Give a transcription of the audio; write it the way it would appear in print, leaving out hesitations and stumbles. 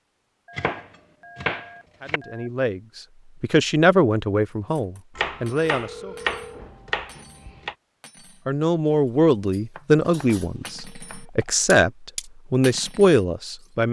hadn't any legs, because she never went away from home, and lay on a sofa, are no more worldly than ugly ones, except when they spoil us by